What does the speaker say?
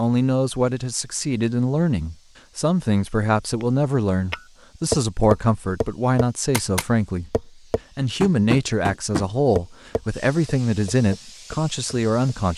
only knows what it has succeeded in learning. Some things perhaps it will never learn. This is a poor comfort, but why not say so frankly? And human nature acts as a whole, with everything that is in it, consciously or unconsciously.